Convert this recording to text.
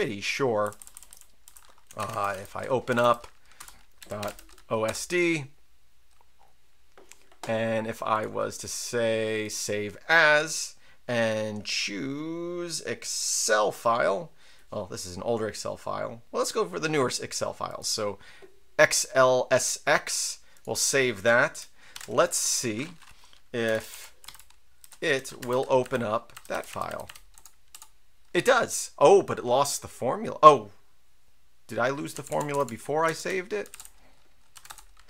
pretty sure if I open up .osd, and if I was to say save as and choose Excel file, well, this is an older Excel file. Well, let's go for the newer Excel files. So XLSX, we'll save that. Let's see if it will open up that file. It does. Oh, but it lost the formula. Oh, did I lose the formula before I saved it?